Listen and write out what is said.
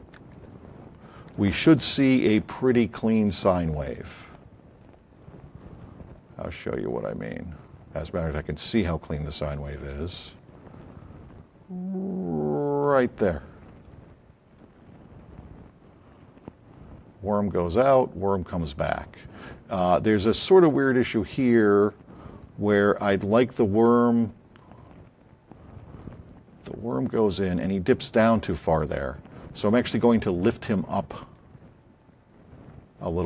we should see a pretty clean sine wave. I'll show you what I mean. As a matter of fact, I can see how clean the sine wave is. Right there. Worm goes out, worm comes back. There's a sort of weird issue here where I'd like the worm goes in and he dips down too far there. So I'm actually going to lift him up a little